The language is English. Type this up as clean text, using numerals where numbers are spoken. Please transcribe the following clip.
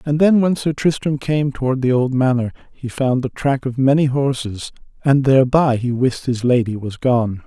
And then when Sir Tristram came toward the old manor, he found the track of many horses, and thereby he wist his lady was gone.